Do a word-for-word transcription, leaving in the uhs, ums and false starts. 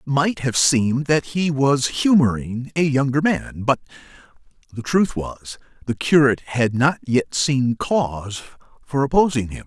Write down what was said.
might have seemed that he was humoring a younger man, but the truth was the curate had not yet seen cause for opposing him.